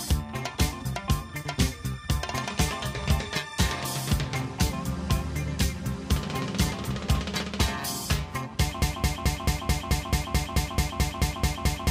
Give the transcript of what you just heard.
(no speech)